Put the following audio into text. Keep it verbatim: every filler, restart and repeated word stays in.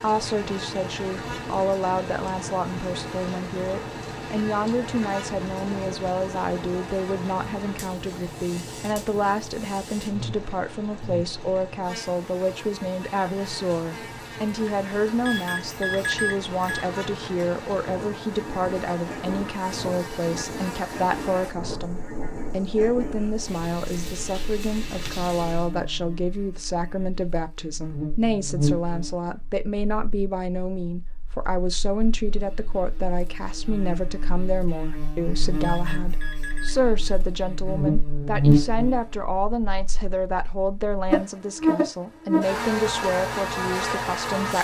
Also, 'tis said she all allowed that Lancelot and Percival might hear it. And yonder two knights had known me as well as I do, they would not have encountered with thee. And at the last it happened him to depart from a place or a castle, the which was named Abbey-le-Sueur. And he had heard no mass, the which he was wont ever to hear, or ever he departed out of any castle or place, and kept that for a custom. And here within this mile is the suffragan of Carlisle that shall give you the sacrament of baptism. Nay, said Sir Launcelot, that may not be by no mean, for I was so entreated at the court that I cast me never to come there more. Said Galahad. Sir, said the gentlewoman, that ye send after all the knights hither that hold their lands of this castle, and make them to swear for to use the customs that